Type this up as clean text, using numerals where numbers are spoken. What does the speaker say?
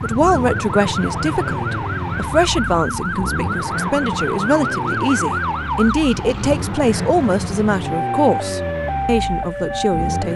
But while retrogression is difficult, a fresh advance in conspicuous expenditure is relatively easy. Indeed, it takes place almost as a matter of course. Of luxurious taste.